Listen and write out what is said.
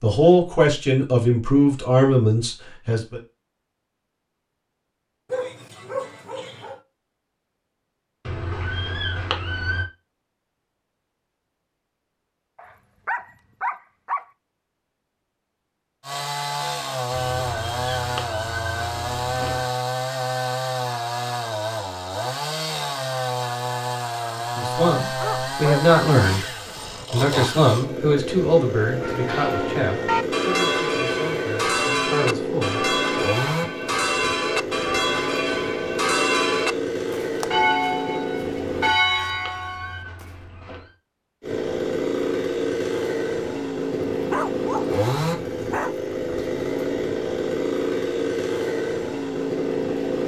The whole question of improved armaments has been... We have not learned. And Dr. Slum, who is too old a bird to be caught with chaff, is full.